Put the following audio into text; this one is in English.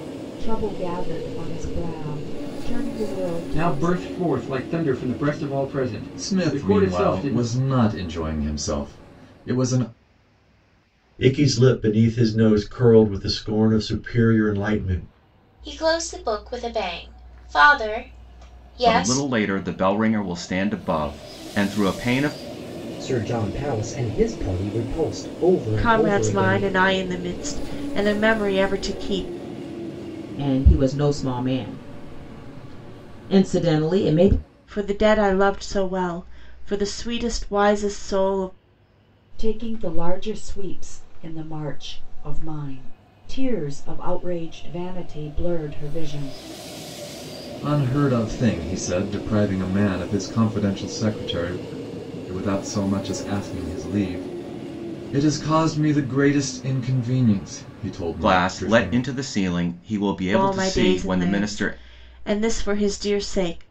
Trouble gathered on his brow, turning the world. Now burst forth like thunder from the breast of all present. Smith, meanwhile, was not enjoying himself. It was an... Icky's lip beneath his nose curled with the scorn of superior enlightenment. He closed the book with a bang. Father? Yes? But a little later, the bell ringer will stand above, and through a pane of... Sir John Powis and his party repulsed over and comrades over mine and I in the midst, and a memory ever to keep. And he was no small man. Incidentally, it may be... For the dead I loved so well, for the sweetest, wisest soul of... Taking the larger sweeps in the march of mine, tears of outraged vanity blurred her vision. Unheard of thing, he said, depriving a man of his confidential secretary without so much as asking his leave. It has caused me the greatest inconvenience, he told me. Glass let into the ceiling, he will be able to see when the minister... And this for his dear sake.